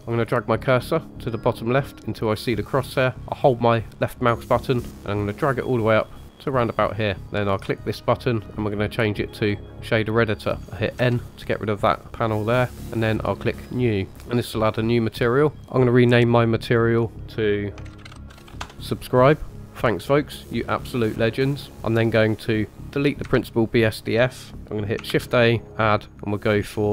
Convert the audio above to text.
I'm going to drag my cursor to the bottom left until I see the crosshair. I'll hold my left mouse button and I'm going to drag it all the way up to around about here. Then I'll click this button and we're going to change it to shader editor. I hit N to get rid of that panel there, and then I'll click new, and this will add a new material. I'm going to rename my material to subscribe. Thanks folks, you absolute legends. I'm then going to delete the Principled BSDF. I'm going to hit Shift A, add, and we'll go for